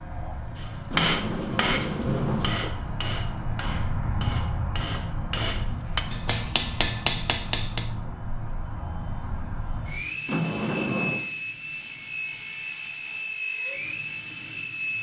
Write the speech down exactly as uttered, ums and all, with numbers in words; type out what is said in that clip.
(no speech)